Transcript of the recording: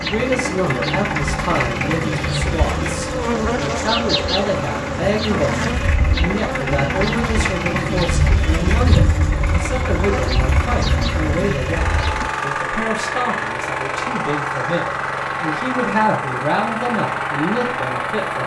Greatest number at this time will be squats. Travelers either have begging them, yet that over this river force in London, except the river will fight to away the gap, with a pair of stockings that were too big for him, and he would have me round them up and knit them fit for